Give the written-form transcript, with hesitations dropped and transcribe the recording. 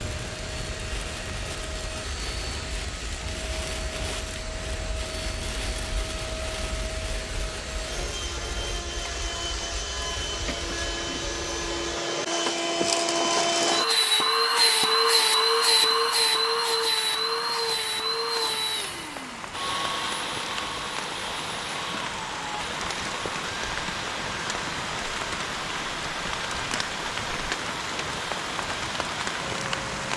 (no speech)